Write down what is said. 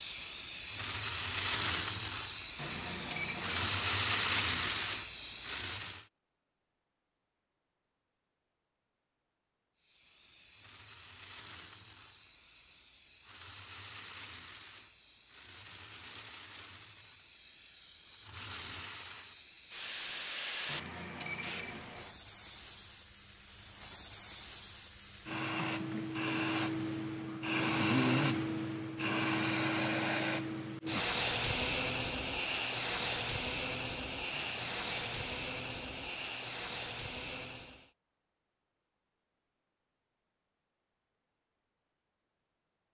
(no speech)